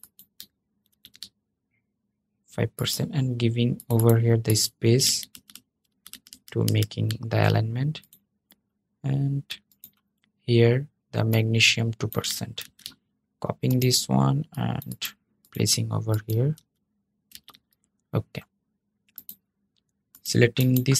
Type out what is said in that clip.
5% and giving over here the space to making the alignment, and here the magnesium 2%. Copying this one and placing over here. Okay, selecting this